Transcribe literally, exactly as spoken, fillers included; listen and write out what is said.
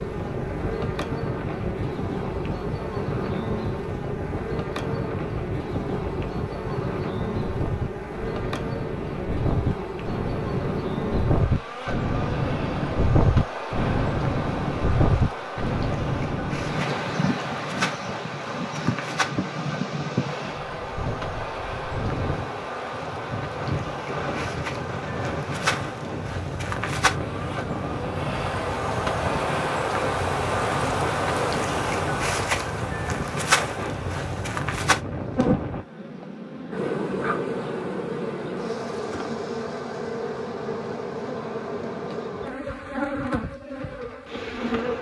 (no speech)